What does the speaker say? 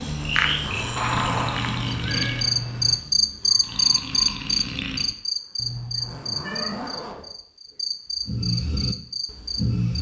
(no speech)